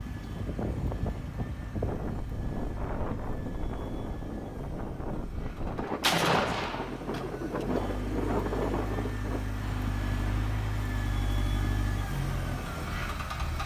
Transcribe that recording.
(no speech)